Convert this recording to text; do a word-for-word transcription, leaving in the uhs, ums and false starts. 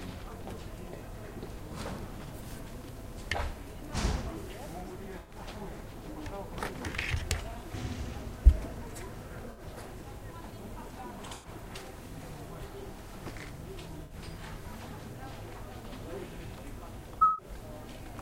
(no speech)